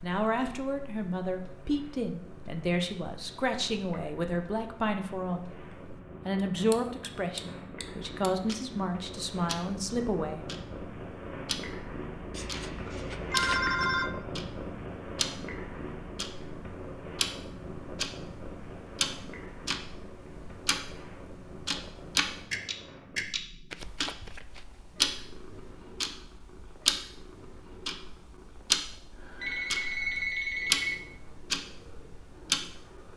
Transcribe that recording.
An hour afterward, her mother peeped in, and there she was, scratching away with her black pinafore on, and an absorbed expression, which caused Mrs. March to smile and slip away.